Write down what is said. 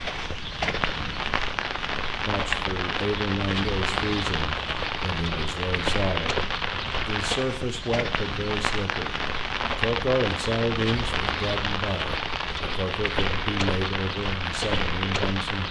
watch for 8 or 9 days freezing, and it is very solid. The surface wet but very slippery. Cocoa and sardines with bread and butter. The cocoa can be made over in southern New Brunswick.